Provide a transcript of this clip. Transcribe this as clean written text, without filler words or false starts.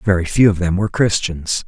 Very few of them were Christians.